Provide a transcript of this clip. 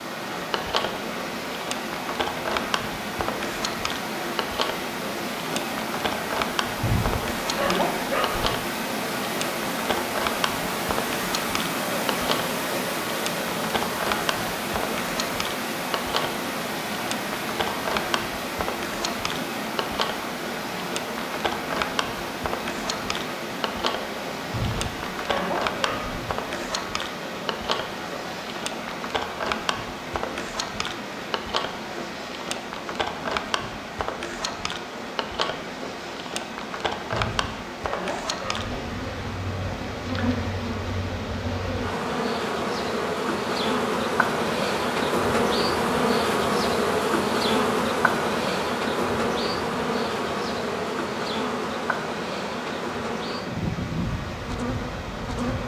(no speech)